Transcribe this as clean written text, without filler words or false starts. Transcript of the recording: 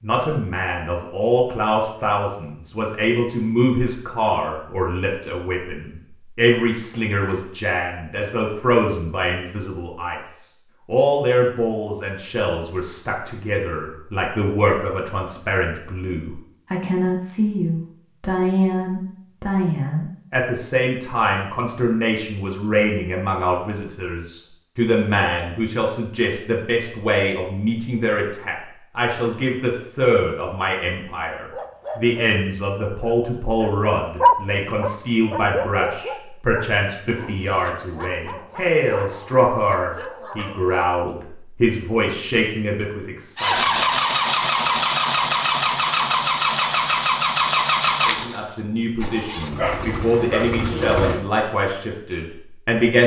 Not a man of all Klaus' thousands was able to move his car or lift a weapon. Every slinger was jammed as though frozen by invisible ice. All their balls and shells were stuck together like the work of a transparent glue. I cannot see you. Diane. Diane. At the same time, consternation was reigning among our visitors. To the man who shall suggest the best way of meeting their attack, I shall give the third of my empire. The ends of the pole-to-pole rod lay concealed by brush, perchance 50 yards away. "Hail, Strokar!" he growled, his voice shaking a bit with excitement. Taking up the new position before the enemy's shell likewise shifted, and began